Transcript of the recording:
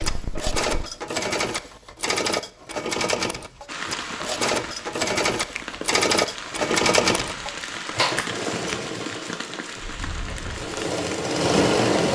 (no speech)